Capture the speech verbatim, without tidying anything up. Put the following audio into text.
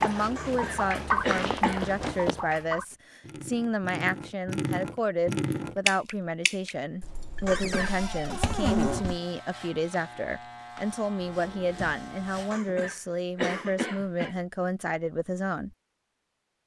The monk who had sought to form conjectures by this, seeing that my action had accorded, without premeditation, with his intentions, came to me a few days after, and told me what he had done, and how wondrously my first movement had coincided with his own.